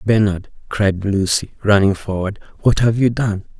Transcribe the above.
"Bernard," cried Lucy, running forward, "what have you done?"